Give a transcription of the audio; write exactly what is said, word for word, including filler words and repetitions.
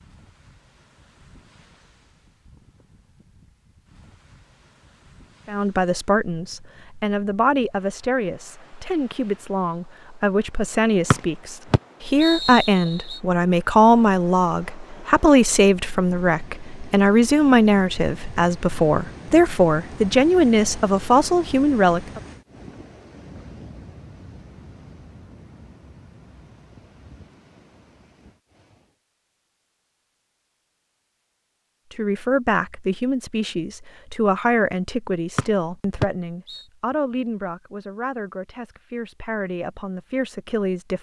found by the Spartans, and of the body of Asterius, ten cubits long, of which Pausanias speaks. Here I end what I may call my log, happily saved from the wreck, and I resume my narrative as before. Therefore, the genuineness of a fossil human relic to refer back the human species to a higher antiquity still and threatening. Otto Liedenbrock was a rather grotesque fierce parody upon the fierce Achilles'